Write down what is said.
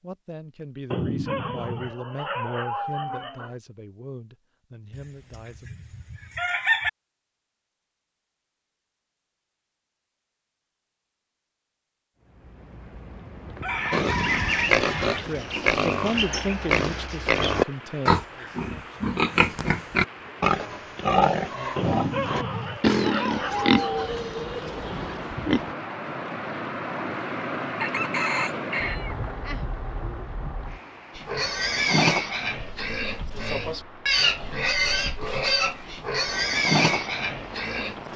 What then can be the reason why we lament more him that dies of a wound than him that dies of stress? The funded thinking which this book contains